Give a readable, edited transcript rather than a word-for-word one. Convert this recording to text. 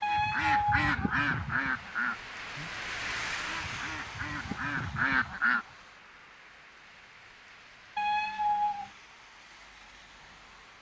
(no speech)